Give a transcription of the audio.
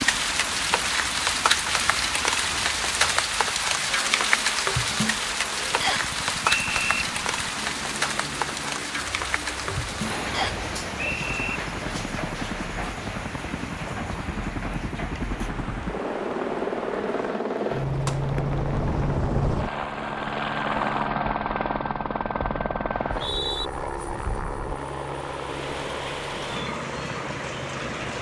(no speech)